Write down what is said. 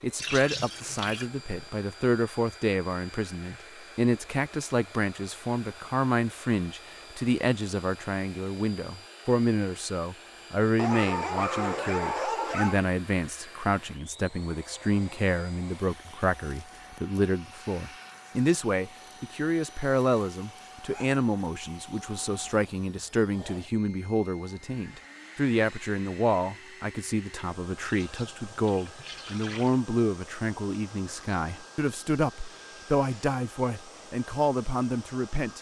It spread up the sides of the pit by the 3rd or 4th day of our imprisonment, and its cactus-like branches formed a carmine fringe to the edges of our triangular window. For a minute or so, I remained watching the curate, and then I advanced, crouching and stepping with extreme care amid the broken crockery that littered the floor. In this way, the curious parallelism to animal motions, which was so striking and disturbing to the human beholder, was attained. Through the aperture in the wall, I could see the top of a tree touched with gold and the warm blue of a tranquil evening sky. I should have stood up, though I died for it, and called upon them to repent.